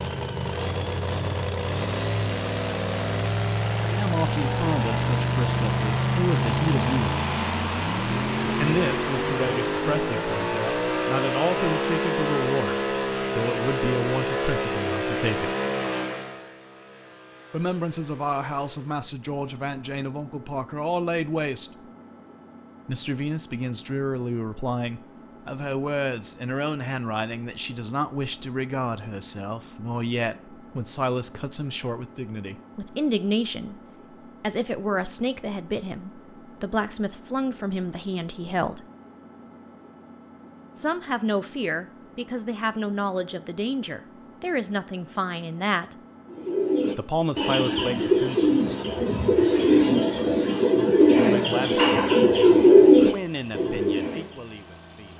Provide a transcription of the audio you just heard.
I am awfully fond of such first essays, full of the heat of youth. And this, Mr. Wegg expressly points out, not at all for the sake of the reward, though it would be a want of principle not to take it. Remembrances of our house, of Master George, of Aunt Jane, of Uncle Parker, all laid waste. Mr. Venus begins drearily replying, of her words, in her own handwriting, that she does not wish to regard herself, nor yet, when Silas cuts him short with dignity. With indignation, as if it were a snake that had bit him, the blacksmith flung from him the hand he held. Some have no fear, because they have no knowledge of the danger. There is nothing fine in that. The palm of Silas Wegg descends. When, in opinion, equally with feet.